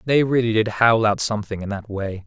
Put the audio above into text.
They really did howl out something in that way.